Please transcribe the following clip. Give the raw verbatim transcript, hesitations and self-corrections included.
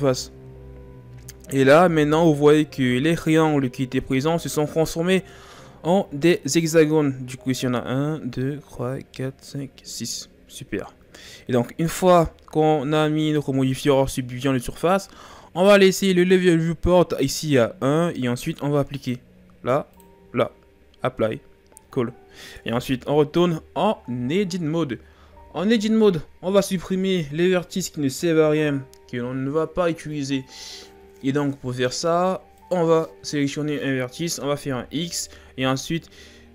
face. Et là, maintenant, vous voyez que les triangles qui étaient présents se sont transformés en des hexagones. Du coup, ici, on a un, deux, trois, quatre, cinq, six. Super. Et donc, une fois qu'on a mis notre modifier subdivision de surface, on va laisser le level viewport ici à un. Et ensuite, on va appliquer là, là. Apply. Cool. Et ensuite, on retourne en Edit Mode. En Edit Mode, on va supprimer les vertices qui ne servent à rien, que l'on ne va pas utiliser. Et donc, pour faire ça, on va sélectionner un vertice, on va faire un X, et ensuite,